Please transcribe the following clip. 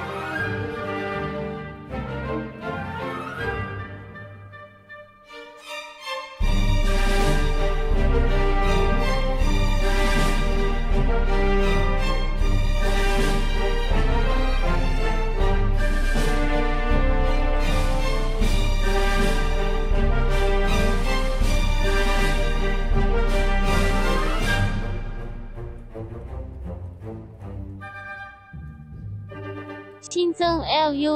新增 LU